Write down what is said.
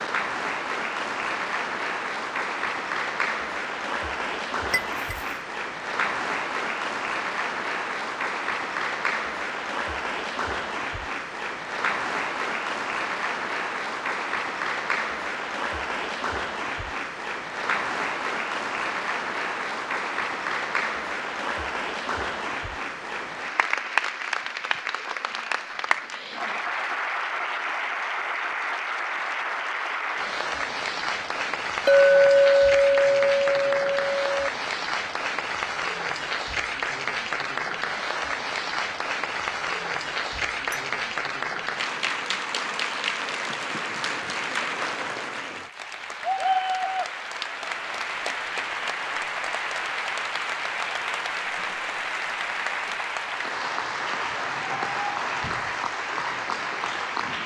(no speech)